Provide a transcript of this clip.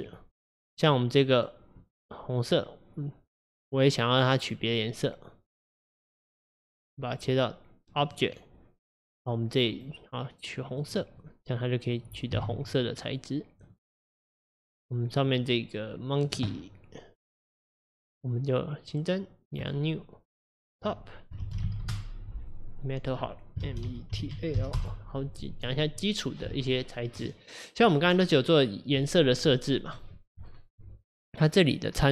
像我们这个红色，我也想要它取别的颜色，把它切到 Object， 我们这里取红色，这样它就可以取得红色的材质。我们上面这个 Monkey， 我们就新增 New Top Metal 好 METAL 好，讲一下基础的一些材质，像我们刚才都只有做颜色的设置嘛，它这里的参